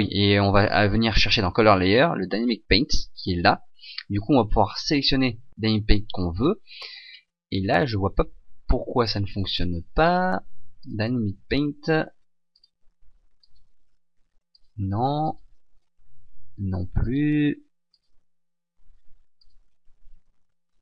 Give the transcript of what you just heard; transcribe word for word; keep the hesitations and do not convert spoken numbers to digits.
Et on va venir chercher dans Color Layer le Dynamic Paint qui est là. Du coup, on va pouvoir sélectionner Dynamic Paint qu'on veut. Et là, je vois pas pourquoi ça ne fonctionne pas. Dynamic Paint. Non. Non plus.